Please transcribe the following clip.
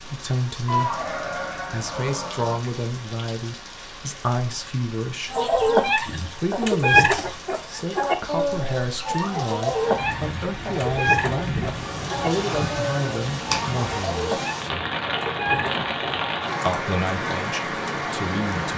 He turned to me, his face drawn with anxiety, his eyes feverish. Reading the list, silk copper hair streamed by, unearthly eyes landed, floated up behind him, nothing more. Up the knife edge, to read, to